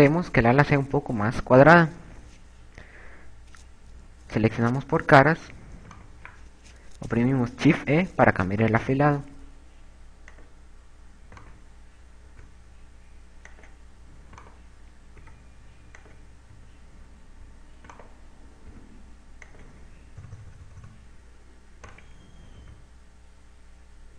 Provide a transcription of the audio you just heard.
queremos que el ala sea un poco más cuadrada. Seleccionamos por caras, oprimimos Shift E para cambiar el afilado.